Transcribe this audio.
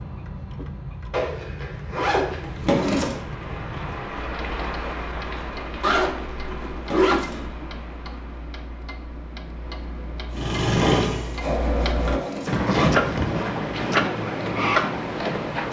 (no speech)